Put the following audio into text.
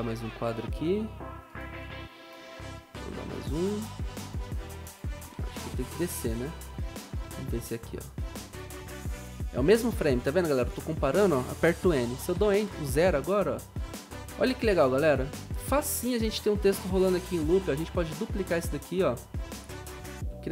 Mais um quadro aqui. Vou dar mais um. Acho que tem que descer, né? Vamos ver esse aqui, ó. É o mesmo frame, tá vendo, galera? Eu tô comparando, ó. Aperto o N. Se eu dou o 0 agora, ó. Olha que legal, galera. Facinho a gente tem um texto rolando aqui em loop. A gente pode duplicar esse daqui, ó.